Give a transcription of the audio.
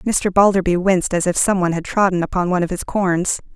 Mr. Balderby winced as if someone had trodden upon one of his corns.